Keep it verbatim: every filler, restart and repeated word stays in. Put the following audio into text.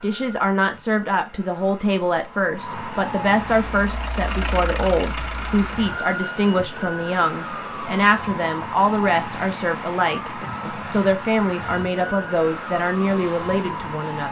Dishes are not served up to the whole table at first, but the best are first set before the old, whose seats are distinguished from the young, and after them all the rest are served alike, so their families are made up of those that are nearly related to one another.